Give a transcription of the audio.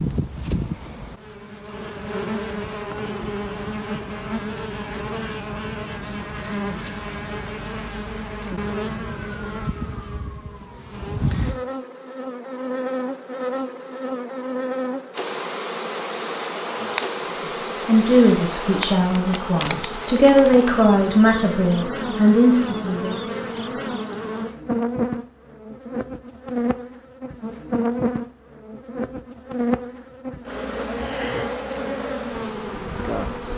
And do as the screech owl required. Together they cried Matabele, and instantly